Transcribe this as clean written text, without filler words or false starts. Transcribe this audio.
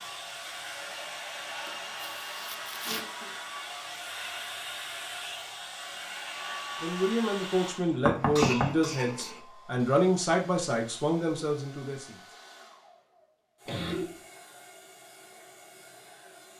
When William and the coachman let go of the leaders' heads and running side by side swung themselves into their seats.